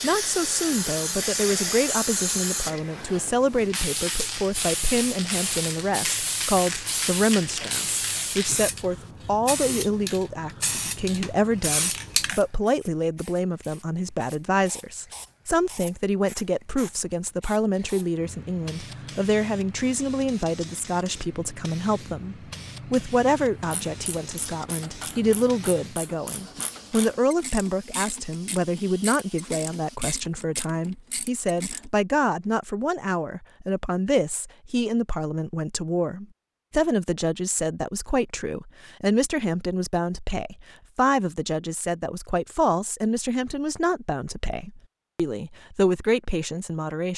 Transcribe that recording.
Not so soon, though, but that there was a great opposition in the Parliament to a celebrated paper put forth by Pym and Hampden and the rest, called the Remonstrance, which set forth all the illegal acts the king had ever done, but politely laid the blame of them on his bad advisers. Some think that he went to get proofs against the parliamentary leaders in England of their having treasonably invited the Scottish people to come and help them. With whatever object he went to Scotland, he did little good by going. When the Earl of Pembroke asked him whether he would not give way on that question for a time, he said, "By God, not for 1 hour," and upon this he and the Parliament went to war. 7 of the judges said that was quite true, and Mr. Hampden was bound to pay. 5 of the judges said that was quite false, and Mr. Hampden was not bound to pay. Really, though with great patience and moderation.